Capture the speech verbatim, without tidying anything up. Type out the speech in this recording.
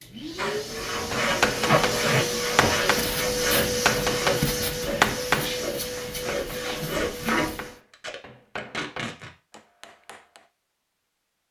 (no speech)